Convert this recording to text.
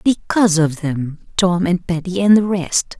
because of them, Tom and Paddy and the rest.